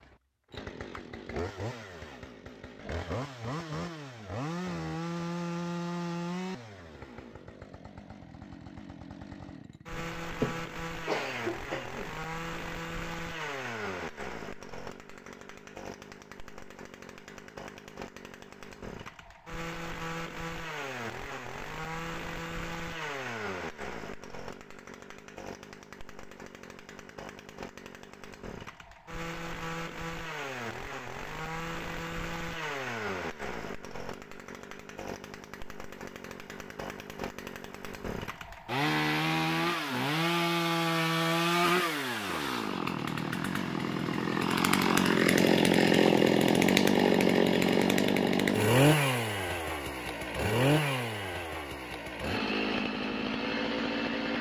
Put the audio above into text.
(no speech)